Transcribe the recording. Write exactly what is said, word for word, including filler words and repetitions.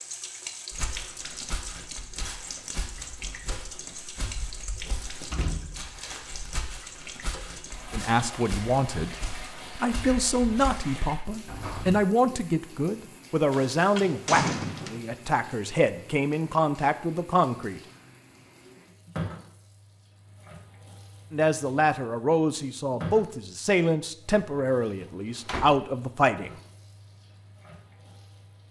And asked what he wanted. I feel so naughty, Papa, and I want to get good. With a resounding whack, the attacker's head came in contact with the concrete. And as the latter arose, he saw both his assailants, temporarily at least, out of the fighting.